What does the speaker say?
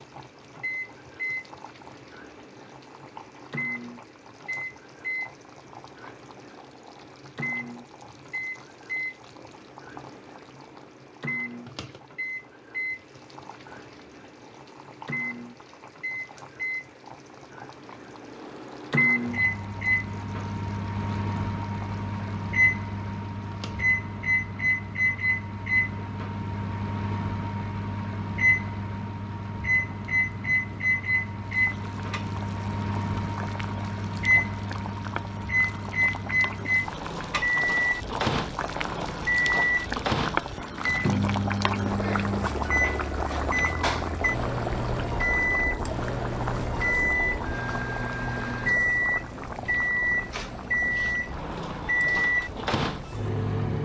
(no speech)